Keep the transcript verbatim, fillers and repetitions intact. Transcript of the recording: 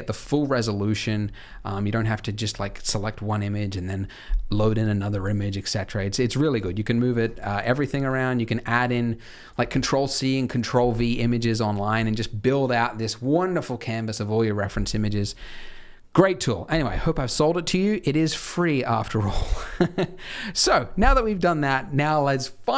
the full resolution. Um, you don't have to just like select one image and then load in another image, et cetera. It's, it's really good. You can move it, uh, everything around. You can add in like control C and control V images online and just build out this wonderful canvas of all your reference images. Great tool. Anyway, I hope I've sold it to you. It is free after all. So now that we've done that, now let's find